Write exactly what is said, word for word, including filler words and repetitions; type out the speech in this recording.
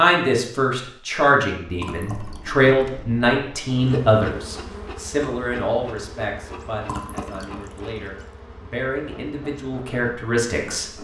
Behind this first charging demon trailed nineteen others, similar in all respects, but, as I learned later, bearing individual characteristics.